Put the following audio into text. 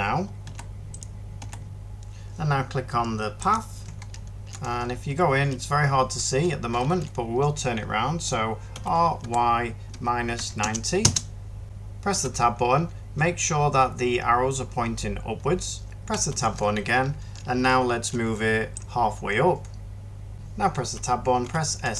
now. And now click on the path, and if you go in, it's very hard to see at the moment, but we will turn it around. So RY minus 90, press the tab button, make sure that the arrows are pointing upwards, press the tab button again, and now let's move it halfway up. Now press the tab button, press